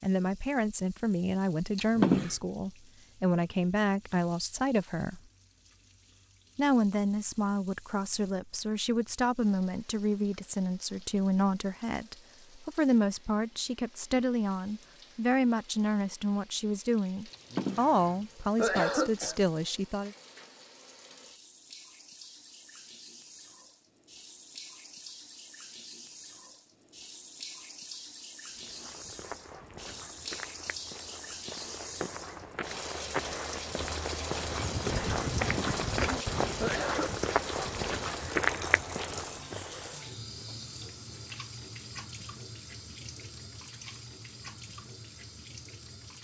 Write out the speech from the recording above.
And then my parents sent for me and I went to Germany to school. And when I came back, I lost sight of her. Now and then a smile would cross her lips, or she would stop a moment to reread a sentence or two and nod her head. But for the most part, she kept steadily on, very much in earnest in what she was doing. Oh, Polly's heart stood still as she thought.